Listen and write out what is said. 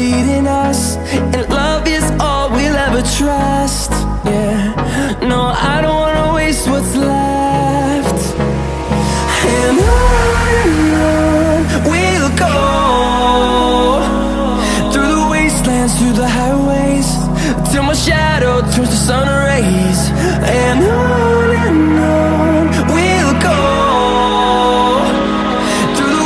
leading us, and love is all we'll ever trust. Yeah, no, I don't wanna waste what's left. And on we'll go, through the wastelands, through the highways, till my shadow turns to sun rays. And on we'll go.